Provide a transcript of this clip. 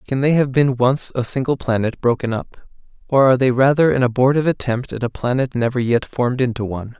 Can they have been once a single planet broken up? Or are they rather an abortive attempt at a planet never yet formed into one?